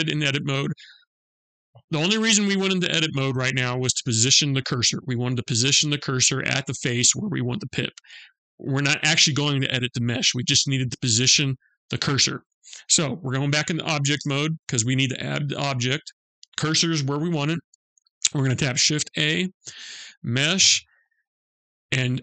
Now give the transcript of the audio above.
in edit mode. The only reason we went into edit mode right now was to position the cursor. We wanted to position the cursor at the face where we want the pip. We're not actually going to edit the mesh. We just needed to position the cursor. So we're going back into object mode because we need to add the object. Cursor is where we want it. We're going to tap Shift A, Mesh, and